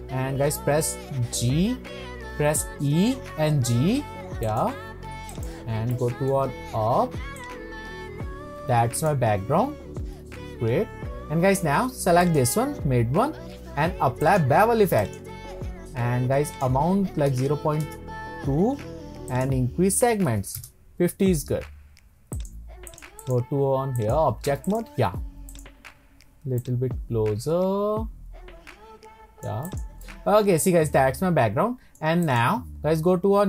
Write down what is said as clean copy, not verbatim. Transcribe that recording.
and guys press G, press E and G, yeah, and go toward up. That's my background. Great. And guys, now select this one, mid one, and apply bevel effect. And guys, amount like 0.2 and increase segments. 50 is good. Go to on here object mode, yeah, little bit closer, yeah. Okay, see guys, that's my background. And now guys, go to on